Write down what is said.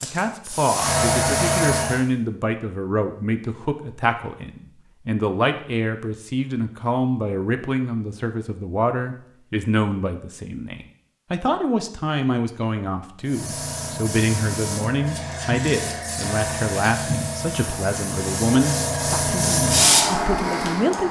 A cat's paw is a particular turn in the bight of a rope made to hook a tackle in, and the light air perceived in a calm by a rippling on the surface of the water is known by the same name. I thought it was time I was going off too, so bidding her good morning, I did, and left her laughing. Such a pleasant little woman.